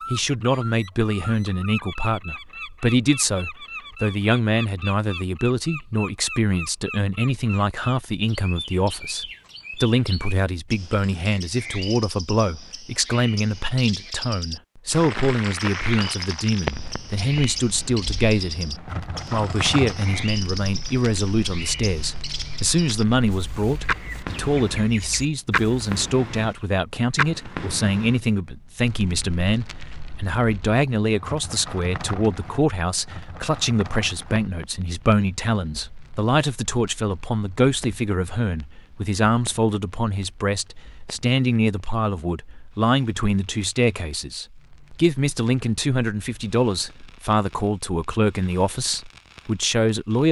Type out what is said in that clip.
He should not have made Billy Herndon an equal partner, but he did so, though the young man had neither the ability nor experience to earn anything like half the income of the office. De Lincoln put out his big bony hand as if to ward off a blow, exclaiming in a pained tone. So appalling was the appearance of the demon that Henry stood still to gaze at him, while Bashir and his men remained irresolute on the stairs. As soon as the money was brought, the tall attorney seized the bills and stalked out without counting it or saying anything but "Thank you, Mr. Man," and hurried diagonally across the square toward the courthouse, clutching the precious banknotes in his bony talons. The light of the torch fell upon the ghostly figure of Hearn, with his arms folded upon his breast, standing near the pile of wood, lying between the two staircases. "Give Mr. Lincoln $250, Father called to a clerk in the office, which shows lawyer